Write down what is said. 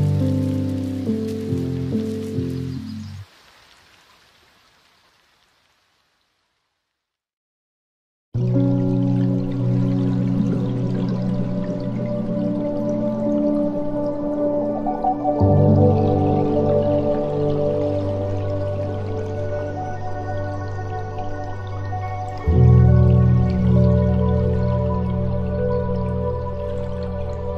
(no speech)